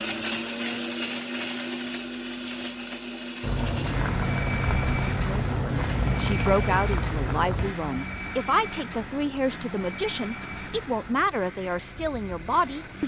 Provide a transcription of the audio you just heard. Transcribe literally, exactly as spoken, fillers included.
She broke out into a lively run. If I take the three hairs to the magician, it won't matter if they are still in your body.